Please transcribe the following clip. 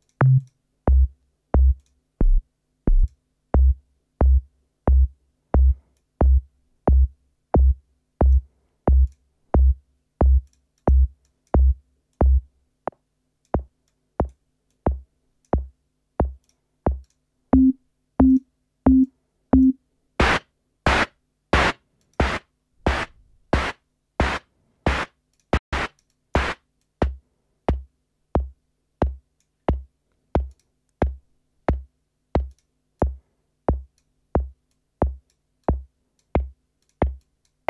(no speech)